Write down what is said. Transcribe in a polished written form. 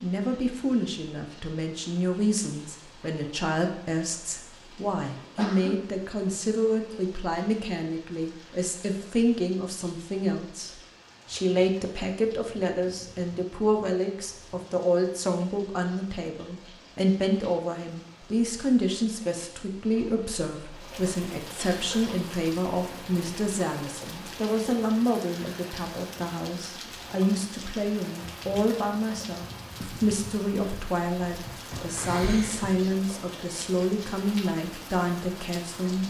Never be foolish enough to mention your reasons when a child asks why. He made the considerate reply mechanically, as if thinking of something else. She laid the packet of letters and the poor relics of the old songbook on the table, and bent over him. These conditions were strictly observed, with an exception in favor of Mr. Sanderson. There was a lumber room at the top of the house. I used to play in it, all by myself. Mystery of twilight, the solemn silence of the slowly coming night dawned at Catherine